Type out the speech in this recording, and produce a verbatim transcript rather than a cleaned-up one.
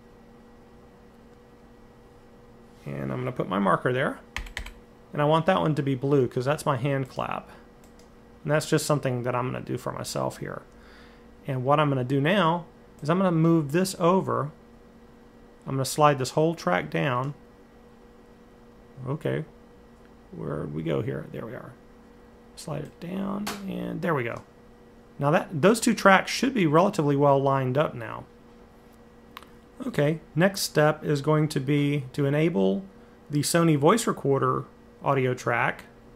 And I'm going to put my marker there. And I want that one to be blue because that's my hand clap. And that's just something that I'm going to do for myself here. And what I'm going to do now is I'm going to move this over. I'm going to slide this whole track down. Okay. Where'd we go here? There we are. Slide it down and there we go. Now that those two tracks should be relatively well lined up now. Okay, next step is going to be to enable the Sony voice recorder audio track